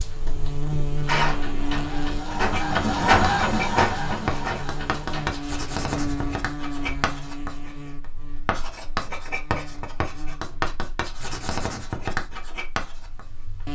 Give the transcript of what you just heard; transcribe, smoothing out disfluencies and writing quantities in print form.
(no speech)